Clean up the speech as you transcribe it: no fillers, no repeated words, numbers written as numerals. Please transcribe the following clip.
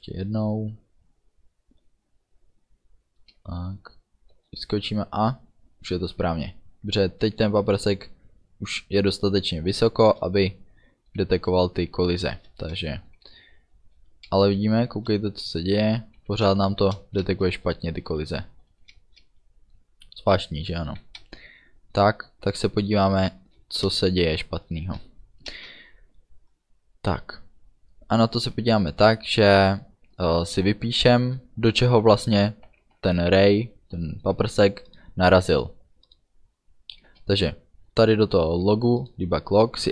Ještě jednou. Tak. Vyskočíme a už je to správně. Dobře, teď ten paprsek už je dostatečně vysoko, aby detekoval ty kolize. Takže. Ale vidíme, koukejte, co se děje. Pořád nám to detekuje špatně ty kolize. Zvláštní, že ano. Tak se podíváme, co se děje špatného. Tak. A na to se podíváme tak, že si vypíšem, do čeho vlastně ten ray, ten paprsek narazil. Takže tady do toho logu debug log si